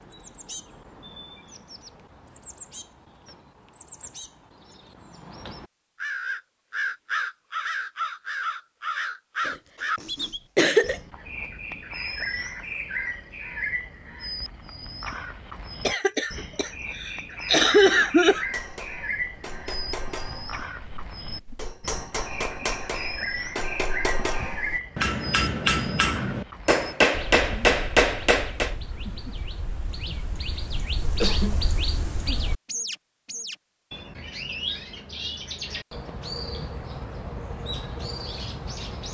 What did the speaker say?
(no speech)